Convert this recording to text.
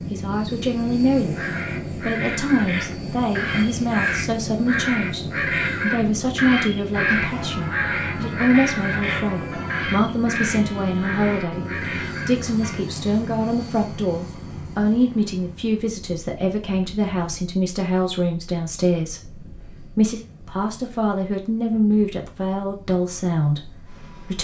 His eyes were generally merry, but at times they and his mouth so suddenly changed, and gave her such an idea of latent passion, that it almost made her afraid. Martha must be sent away on her holiday. Dixon must keep stern guard on the front door, only admitting the few visitors that ever came to the house into Mr. Hale's rooms downstairs. Mrs. passed her father, who had never moved at the veiled dull sound, returned